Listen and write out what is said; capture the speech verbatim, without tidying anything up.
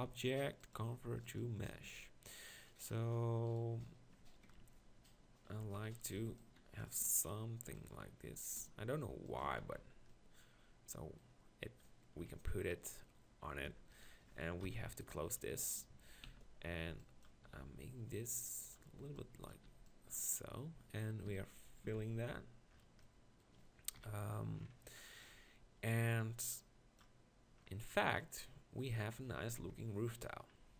object convert to mesh. So I like to have something like this. I don't know why, but so it we can put it on it, and we have to close this, and I'm making this a little bit like so, and we are filling that, um, and in fact we have a nice looking roof tile.